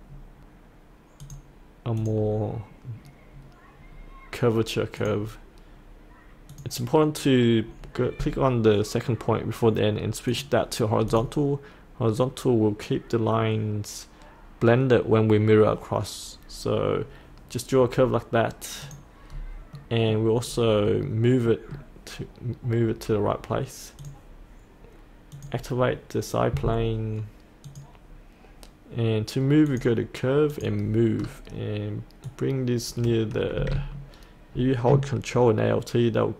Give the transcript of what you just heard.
a more curvature curve, it's important to click on the second point before the end and switch that to horizontal. Horizontal will keep the lines blended when we mirror across. So just draw a curve like that, and we also move it to the right place. Activate the side plane, and to move we go to curve and move and bring this near the, if you hold Control and ALT, that will